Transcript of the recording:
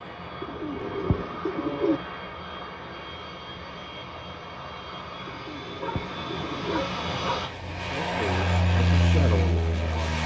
Okay, I just shadow on the spot.